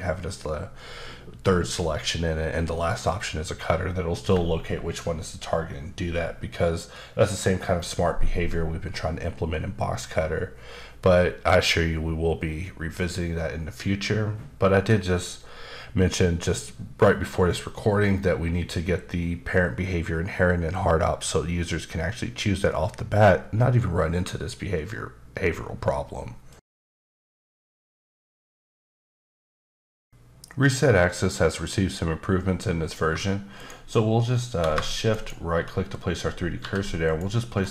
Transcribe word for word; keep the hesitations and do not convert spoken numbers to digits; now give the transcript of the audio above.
have it as the third selection in it, and the last option is a cutter that'll still locate which one is the target and do that, because that's the same kind of smart behavior we've been trying to implement in Boxcutter. But I assure you we will be revisiting that in the future. But I did just mention just right before this recording that we need to get the parent behavior inherent in HardOps so users can actually choose that off the bat, not even run into this behavior behavioral problem. Reset Access has received some improvements in this version, so we'll just uh, shift right click to place our three D cursor there, and we'll just place